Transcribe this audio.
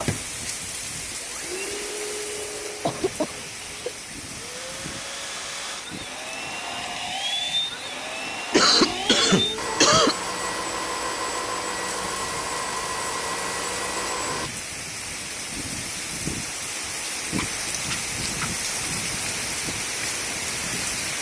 (no speech)